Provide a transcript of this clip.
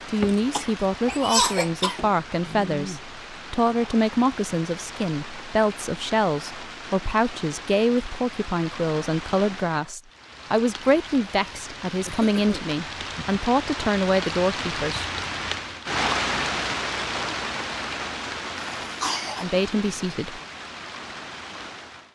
To Eunice he brought little offerings of bark and feathers, taught her to make moccasins of skin, belts of shells, or pouches gay with porcupine quills and coloured grass. I was greatly vexed at his coming in to me, and thought to turn away the doorkeepers, and bade him be seated.